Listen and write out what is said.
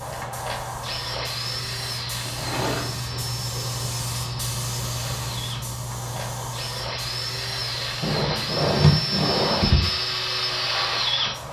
(no speech)